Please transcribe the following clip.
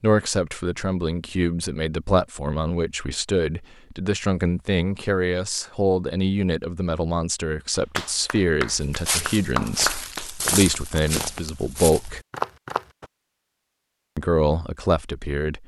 nor except for the trembling cubes that made the platform on which we stood, did this shrunken thing carry us hold any unit of the metal monster except its spheres and tetrahedrons, at least within its visible bulk. Girl, a cleft appeared,